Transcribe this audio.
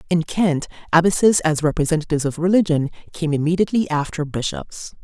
In Kent, abbesses as representatives of religion came immediately after bishops.